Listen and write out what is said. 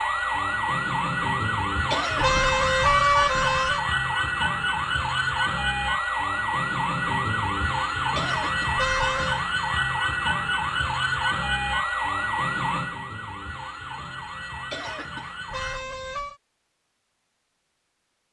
(no speech)